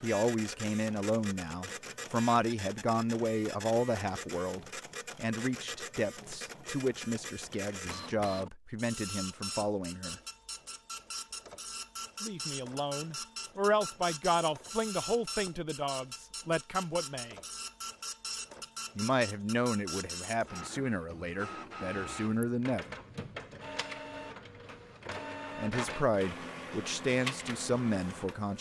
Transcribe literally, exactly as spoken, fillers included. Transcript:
He always came in alone now, for Mahdi had gone the way of all the half-world, and reached depths to which Mister Skaggs's job prevented him from following her. Leave me alone, or else, by God, I'll fling the whole thing to the dogs, let come what may. You might have known it would have happened sooner or later. Better sooner than never. And his pride, which stands to some men for conscience,